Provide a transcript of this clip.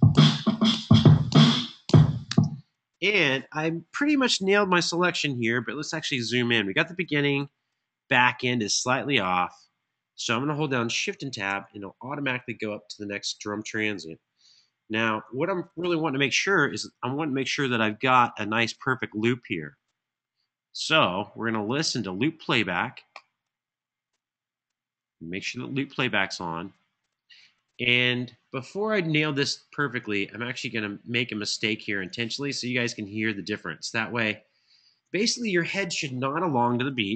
And I pretty much nailed my selection here, but let's actually zoom in. We got the beginning, back end is slightly off. So I'm going to hold down Shift and Tab, and it'll automatically go up to the next drum transient. Now, what I'm really wanting to make sure is I want to make sure that I've got a nice perfect loop here. So we're going to listen to loop playback. Make sure that loop playback's on. And before I nail this perfectly, I'm actually going to make a mistake here intentionally so you guys can hear the difference. That way, basically your head should nod along to the beat.